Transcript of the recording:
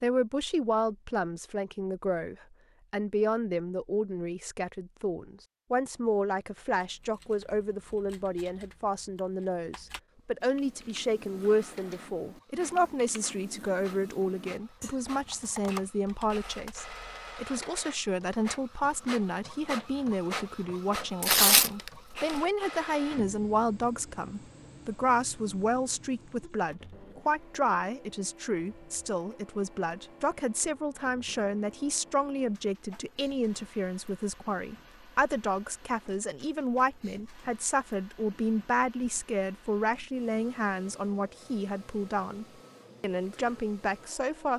There were bushy wild plums flanking the grove, and beyond them the ordinary scattered thorns. Once more, like a flash, Jock was over the fallen body and had fastened on the nose, but only to be shaken worse than before. It is not necessary to go over it all again. It was much the same as the impala chase. It was also sure that until past midnight he had been there with the kudu watching or fighting. Then when had the hyenas and wild dogs come? The grass was well streaked with blood. Quite dry, it is true, still it was blood. Jock had several times shown that he strongly objected to any interference with his quarry. Other dogs, Kaffirs, and even white men had suffered or been badly scared for rashly laying hands on what he had pulled down. And jumping back so far